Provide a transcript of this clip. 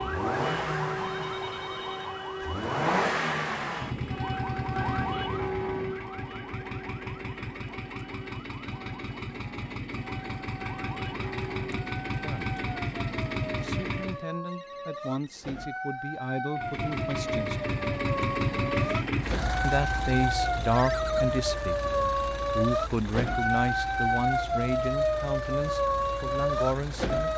The superintendent at once sees it would be idle putting questions to him. That face dark and disfigured, who could recognize the once radiant countenance of Llangorren Smith?